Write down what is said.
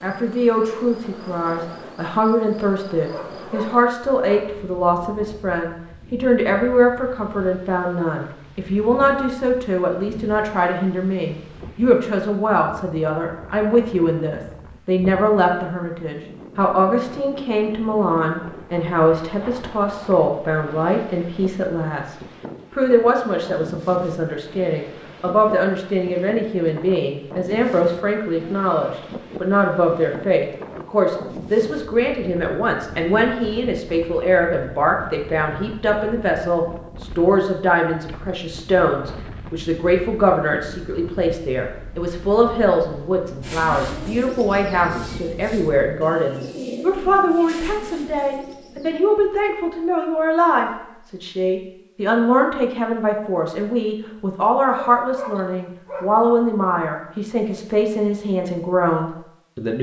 After the "Oh, truth!" he cries, I hungered and thirsted. His heart still ached for the loss of his friend. He turned everywhere for comfort and found none. If you will not do so too, at least do not try to hinder me. You have chosen well, said the other. I am with you in this. They never left the hermitage. How Augustine came to Milan, and how his tempest tossed soul found light and peace at last. True, there was much that was above his understanding, above the understanding of any human being, as Ambrose frankly acknowledged, but not above their faith. Of course, this was granted him at once, and when he and his faithful Arab embarked they found heaped up in the vessel stores of diamonds and precious stones, which the grateful governor had secretly placed there. It was full of hills and woods and flowers. Beautiful white houses stood everywhere in gardens. Your father will repent some day, and then he will be thankful to know you are alive, said she. The unlearned take heaven by force, and we, with all our heartless learning, wallow in the mire. He sank his face in his hands and groaned.